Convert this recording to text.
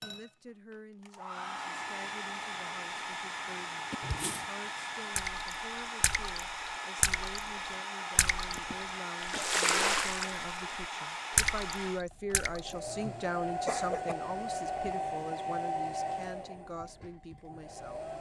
He lifted her in his arms and staggered into the house with his burden, his heart stilling with a horrible fear as he laid her gently down on the old lounge in one corner of the kitchen. If I do, I fear I shall sink down into something almost as pitiful as one of these canting, gossiping people myself.